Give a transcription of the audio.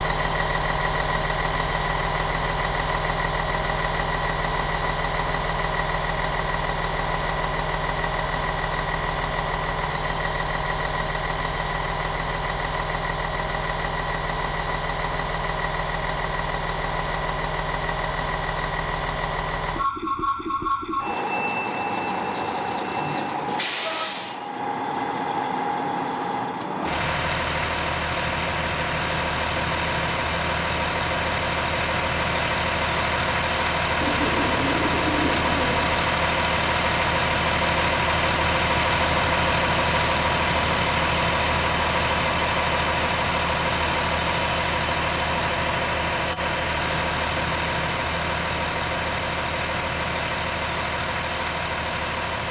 (no speech)